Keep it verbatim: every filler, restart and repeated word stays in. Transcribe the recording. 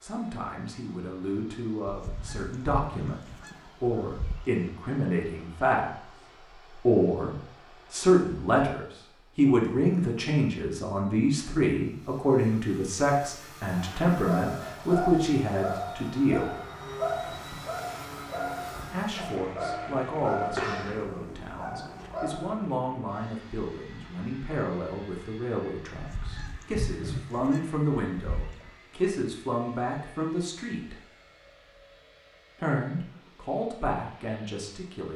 Sometimes he would allude to a certain document, or incriminating facts, or certain letters. He would ring the changes on these three according to the sex and temperament with which he had to deal. Ash Forks, like all western railroad towns, is one long line of buildings running parallel with the railway tracks. Kisses flung from the window, kisses flung back from the street. Turned, called back, and gesticulated